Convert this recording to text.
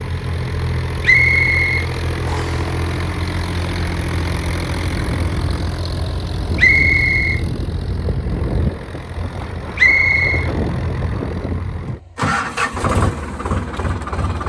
(no speech)